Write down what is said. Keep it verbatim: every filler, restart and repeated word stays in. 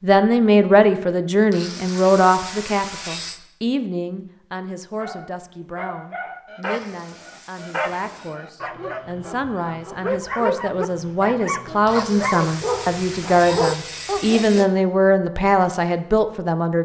Then they made ready for the journey and rode off to the capital. Evening on his horse of dusky brown, midnight on his black horse, and sunrise on his horse that was as white as clouds in summer, have you to guard them, even than they were in the palace I had built for them under